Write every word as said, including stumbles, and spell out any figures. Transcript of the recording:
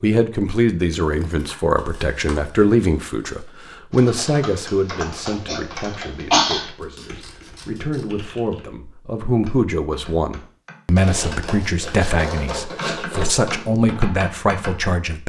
We had completed these arrangements for our protection after leaving Phutra, when the Sagas who had been sent to recapture the escaped prisoners returned with four of them, of whom Huja was one. Menace of the creature's death agonies, for such only could that frightful charge have been.